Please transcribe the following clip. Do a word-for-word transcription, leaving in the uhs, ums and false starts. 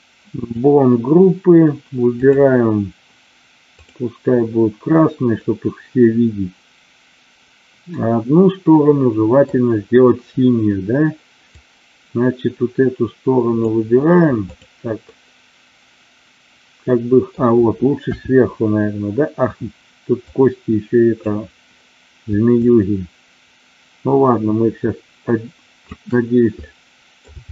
Блок группы. Выбираем, пускай будет красный, чтобы их все видеть. А одну сторону желательно сделать синюю, да? Значит, вот эту сторону выбираем. Так. Как бы, а вот, лучше сверху, наверное, да? Ах, тут кости еще это, змеюги. Ну ладно, мы сейчас, надеюсь,